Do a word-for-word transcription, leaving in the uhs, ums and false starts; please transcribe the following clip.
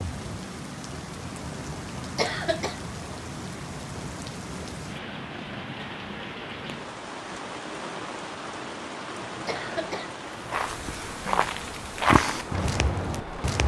(no speech)